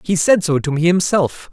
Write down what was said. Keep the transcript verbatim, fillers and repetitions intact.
He said so to me himself.